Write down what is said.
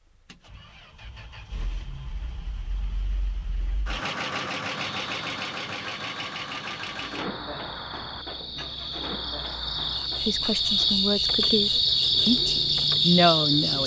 His questions and words could be mythic. No,